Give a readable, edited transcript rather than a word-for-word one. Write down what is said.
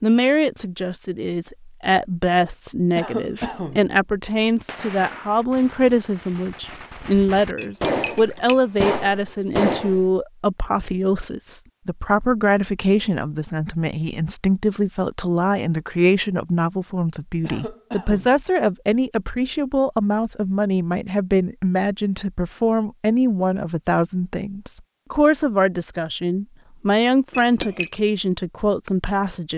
The Marriott suggested is, at best, negative, and appertains to that hobbling criticism which, in letters, would elevate Addison into apotheosis. The proper gratification of the sentiment he instinctively felt to lie in the creation of novel forms of beauty. The possessor of any appreciable amount of money might have been imagined to perform any one of 1,000 things. In the course of our discussion, my young friend took occasion to quote some passages